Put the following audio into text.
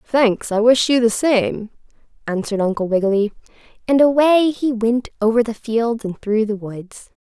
"Thanks, I wish you the same," answered Uncle Wiggily, and away he went over the fields and through the woods.